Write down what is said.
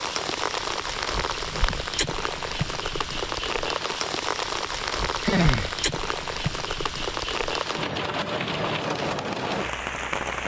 (no speech)